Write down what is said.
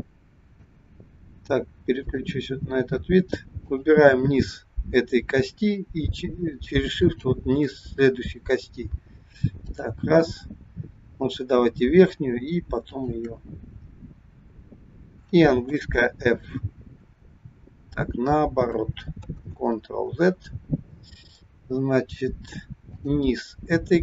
Так, переключусь вот на этот вид. Выбираем низ этой кости и через Shift вот низ следующей кости. Так, раз. Вот сюда давайте верхнюю и потом ее. И английская F. Так, наоборот. Ctrl-Z. Значит, низ этой